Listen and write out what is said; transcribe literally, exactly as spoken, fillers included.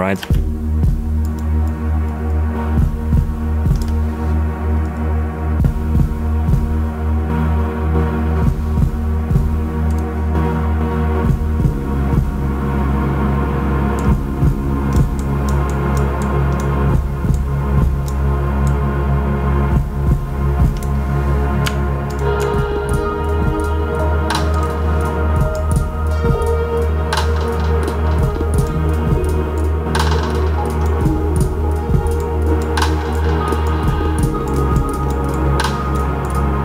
right?